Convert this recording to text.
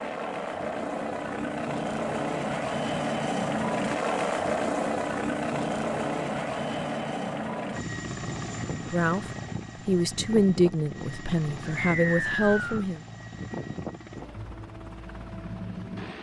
Ralph, he was too indignant with Penny for having withheld from him